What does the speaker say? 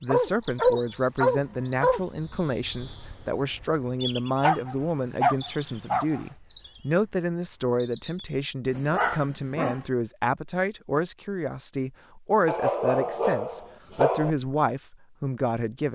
The serpent's words represent the natural inclinations that were struggling in the mind of the woman against her sense of duty. Note that in this story, the temptation did not come to man through his appetite or his curiosity or his aesthetic sense, but through his wife, whom God had given.